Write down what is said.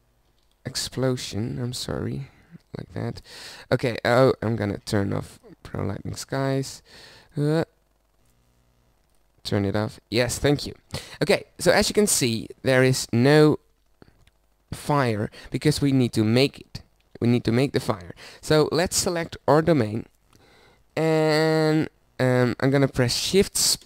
explosion. I'm sorry, like that. Okay. Oh, I'm gonna turn off Pro Lightning Skies. Turn it off. Yes, thank you. Okay, so as you can see, there is no fire because we need to make it. We need to make the fire. So let's select our domain, and I'm gonna press Shift